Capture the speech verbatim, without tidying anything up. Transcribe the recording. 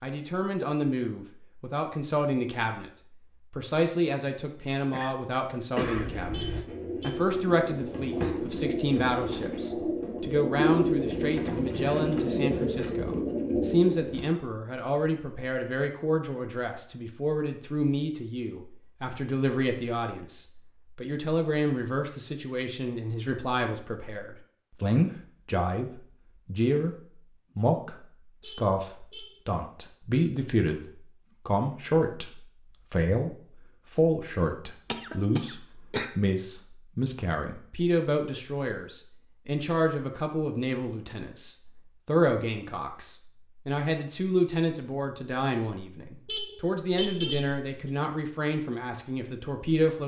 I determined on the move, without consulting the cabinet, precisely as I took Panama without consulting the cabinet. I first directed the fleet of sixteen battleships to go round through the Straits of Magellan to San Francisco. It seems that the Emperor had already prepared a very cordial address to be forwarded through me to you after delivery at the audience, but your telegram reversed the situation and his reply was prepared. Fling, jive, jeer, mock, scoff, taunt. Be defeated. Come short. Fail. Fall short. Lose. Miss. Miscarry. Torpedo boat destroyers, in charge of a couple of naval lieutenants. Thorough gamecocks. And I had the two lieutenants aboard to dine one evening. Towards the end of the dinner, they could not refrain from asking if the torpedo float